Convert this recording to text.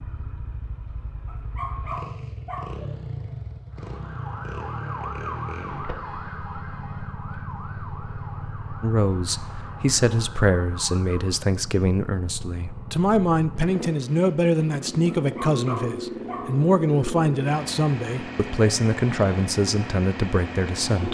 Rose. He said his prayers and made his thanksgiving earnestly. To my mind, Pennington is no better than that sneak of a cousin of his, and Morgan will find it out someday. With placing the contrivances intended to break their descent.